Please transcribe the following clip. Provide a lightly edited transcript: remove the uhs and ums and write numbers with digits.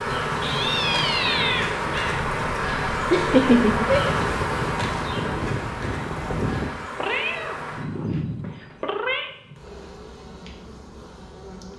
(no speech)